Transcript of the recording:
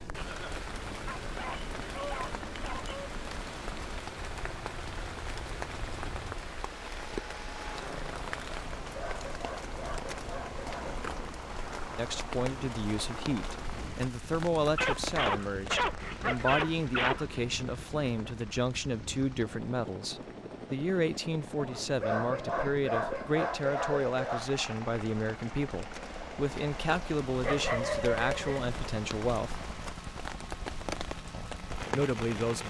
Next pointed to the use of heat, and the thermoelectric cell emerged, embodying the application of flame to the junction of two different metals. The year 1847 marked a period of great territorial acquisition by the American people, with incalculable additions to their actual and potential wealth, notably those